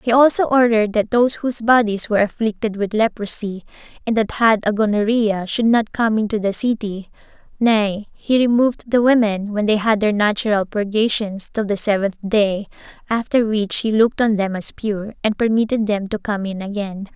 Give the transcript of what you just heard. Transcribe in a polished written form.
He also ordered that those whose bodies were afflicted with leprosy and that had a gonorrhea should not come into the city. Nay, he removed the women when they had their natural purgations till the 7th day, after which he looked on them as pure, and permitted them to come in again.